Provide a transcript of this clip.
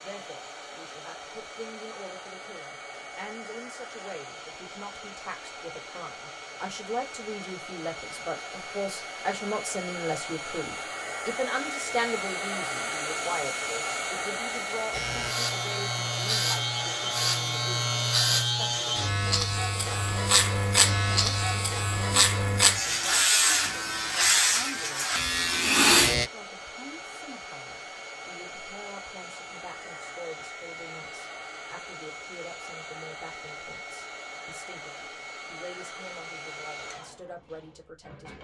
Therefore, we shall have to put things in order for the king, and in such a way that we cannot be taxed with a crime. I should like to read you a few letters, but, of course, I shall not send them unless you approve. If an understandable reason be required for this, it would be to draw attention away from the moonlight to the system in the room, after they had cleared up some of the more baffling points. Instinctively, he laid his hand on his revolver and stood up ready to protect his